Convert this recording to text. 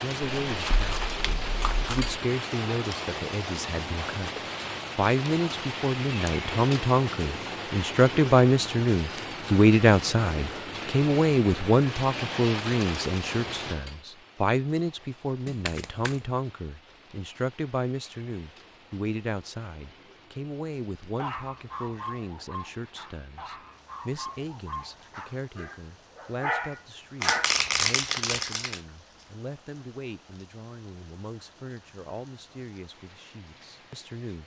As a wave passed, you would scarcely notice that the edges had been cut. 5 minutes before midnight, Tommy Tonker, instructed by Mr. New, who waited outside, came away with 1 pocketful of rings and shirt studs. 5 minutes before midnight, Tommy Tonker, instructed by Mr. New, who waited outside, came away with 1 pocketful of rings and shirt studs. Miss Agins, the caretaker, glanced up the street, and then she let them in, and left them to wait in the drawing room amongst furniture all mysterious with sheets. Mr. New,